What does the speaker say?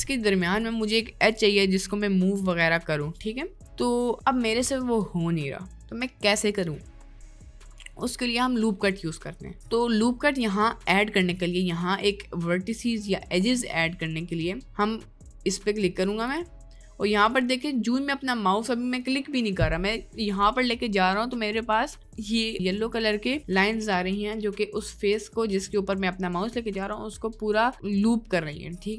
इसके दरमियान में मुझे एक एज चाहिए जिसको मैं मूव वगैरह करूँ, ठीक है। तो अब मेरे से वो हो नहीं रहा, तो मैं कैसे करूँ? उसके लिए हम लूप कट यूज़ करते हैं। तो लूप कट यहाँ ऐड करने के लिए, यहाँ एक वर्टिसेस या एजेस ऐड करने के लिए हम इस पर क्लिक करूँगा मैं, और यहाँ पर देखें जून में अपना माउस अभी मैं क्लिक भी नहीं कर रहा, मैं यहाँ पर लेके जा रहा हूँ तो मेरे पास ये येलो कलर के लाइंस आ रही हैं जो कि उस फेस को जिसके ऊपर मैं अपना माउस लेके जा रहा हूँ उसको पूरा लूप कर रही हैं, ठीक।